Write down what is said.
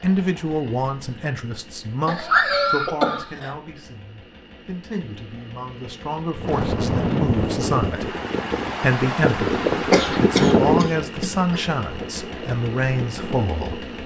Individual wants and interests must, so far as can now be seen, continue to be among the stronger forces that move society, and be evident that so long as the sun shines and the rains fall,